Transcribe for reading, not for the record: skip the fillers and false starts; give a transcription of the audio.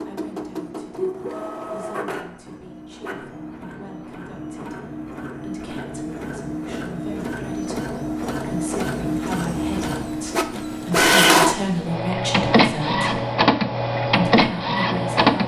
I went down to dinner, resolving to be cheerful and well conducted, and kept my resolution very creditable, considering how my head ached, and how internally wretched I felt, and how I was